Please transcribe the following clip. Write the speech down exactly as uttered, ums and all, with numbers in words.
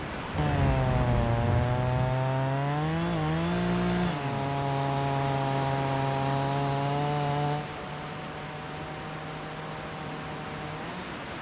(no speech)